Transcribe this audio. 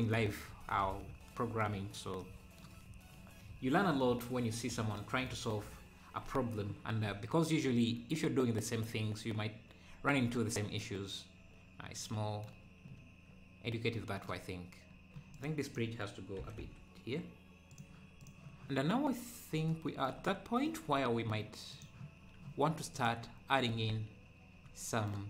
life our programming. So you learn a lot when you see someone trying to solve a problem, and because usually if you're doing the same things, you might run into the same issues. It's more educative that way, I think. This bridge has to go a bit here. And now I think we are at that point where we might want to start adding in some